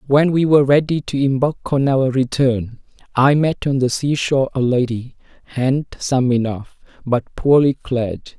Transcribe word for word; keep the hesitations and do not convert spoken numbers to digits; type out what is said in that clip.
When we were ready to embark on our return, I met on the seashore a lady, handsome enough, but poorly clad.